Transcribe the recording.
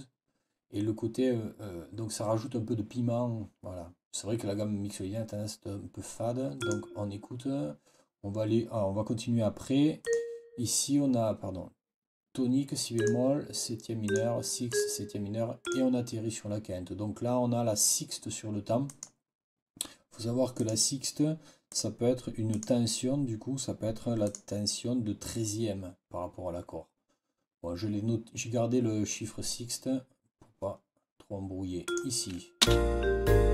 Et le côté, donc ça rajoute un peu de piment, voilà. C'est vrai que la gamme mixolydienne a tendance à être un peu fade, donc on écoute. On va continuer après. Ici on a, tonique, si bémol, septième mineur, sixte, septième mineur, et on atterrit sur la quinte. Donc là on a la sixte sur le temps. Il faut savoir que la sixte, ça peut être une tension, du coup ça peut être la tension de 13e par rapport à l'accord. Bon, j'ai gardé le chiffre sixte pour pas trop embrouiller ici.